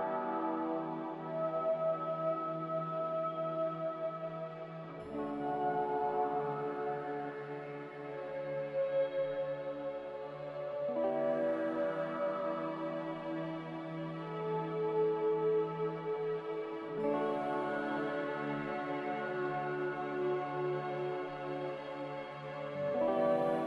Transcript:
(no speech)